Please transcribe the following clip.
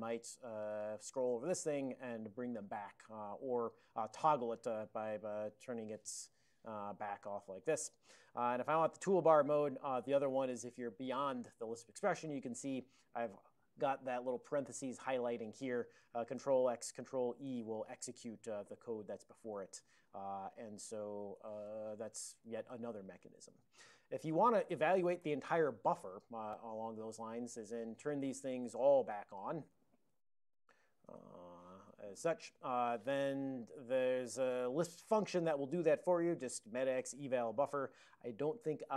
might scroll over this thing and bring them back, or toggle it by turning it back off like this. And if I want the toolbar mode, the other one is if you're beyond the Lisp expression, you can see I've got that little parentheses highlighting here. Control X, Control E will execute the code that's before it. And so that's yet another mechanism. If you want to evaluate the entire buffer along those lines, as in turn these things all back on, as such, then there's a Lisp function that will do that for you, just metax eval buffer. I don't think